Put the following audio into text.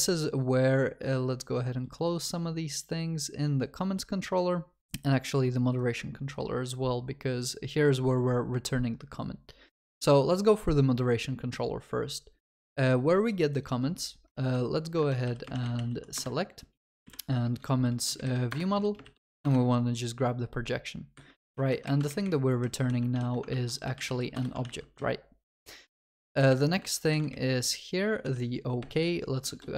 is where let's go ahead and close some of these things in the comments controller and actually the moderation controller as well, because here's where we're returning the comment. So let's go for the moderation controller first. Where we get the comments, let's go ahead and select and comments view model, and we want to just grab the projection, right? And the thing that we're returning now is actually an object, right? The next thing is here, the OK. Let's